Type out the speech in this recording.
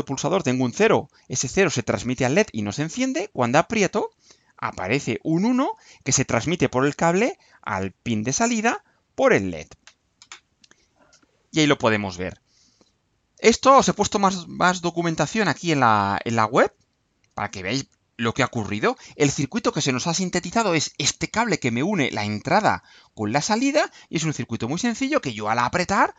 pulsador tengo un 0, ese 0 se transmite al LED y no se enciende. Cuando aprieto, aparece un 1 que se transmite por el cable al pin de salida por el LED. Y ahí lo podemos ver. Esto os he puesto más documentación aquí en la web para que veáis lo que ha ocurrido. El circuito que se nos ha sintetizado es este cable que me une la entrada con la salida y es un circuito muy sencillo que yo al apretar